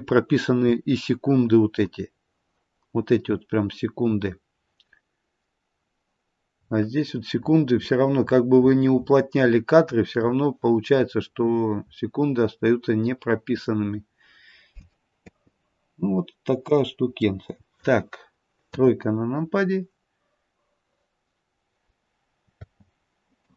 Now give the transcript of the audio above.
прописаны и секунды вот эти. Вот эти вот прям секунды. А здесь вот секунды все равно, как бы вы не уплотняли кадры, все равно получается, что секунды остаются не прописанными. Ну, вот такая штукенция. Так, тройка на нампаде.